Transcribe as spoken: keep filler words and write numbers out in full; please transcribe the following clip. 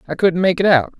I couldn't make it out.